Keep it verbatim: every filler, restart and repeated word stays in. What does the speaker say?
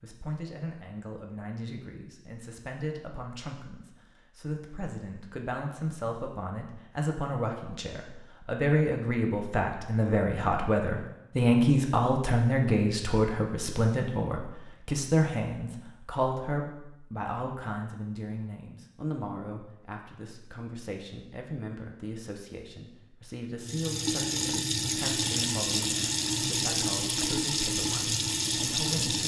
was pointed at an angle of ninety degrees and suspended upon trunkums, so that the president could balance himself upon it as upon a rocking chair, a very agreeable fact in the very hot weather. The Yankees all turned their gaze toward her resplendent orb, kissed their hands, called her by all kinds of endearing names. On the morrow, after this conversation, every member of the association received a sealed circular cast in the following, which I call Cody Paperwork, and told it to